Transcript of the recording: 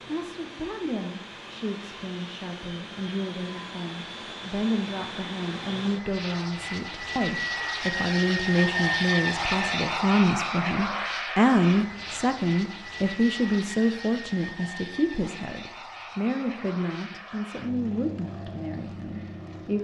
Master Brandon!" she exclaimed sharply and drew away her hand. Brandon dropped the hand and moved over on the seat. I caught an intimation of Mary's possible fondness for him, and, second, if he should be so fortunate as to keep his head, Mary could not, and certainly would not, marry him.